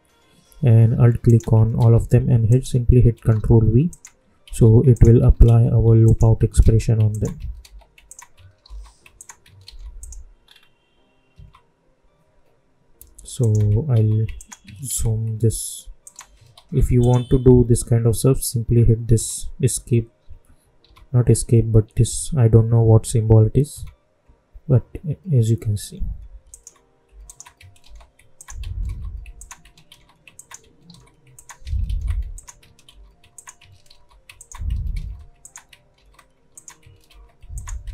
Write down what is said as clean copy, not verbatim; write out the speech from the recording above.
and alt click on all of them and simply hit Ctrl V, so it will apply our loop out expression on them. So I'll zoom this. If you want to do this kind of stuff, simply hit this escape, not escape, but this, I don't know what symbol it is, but as you can see.